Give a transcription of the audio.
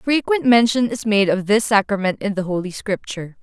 Frequent mention is made of this sacrament in the Holy Scripture.